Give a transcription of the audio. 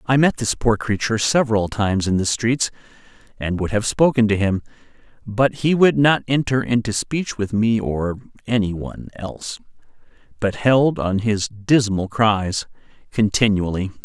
I met this poor creature several times in the streets, and would have spoken to him, but he would not enter into speech with me or anyone else, but held on his dismal cries continually.